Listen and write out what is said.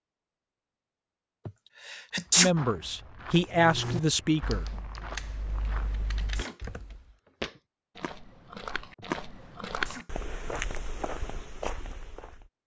Members, he asked the Speaker.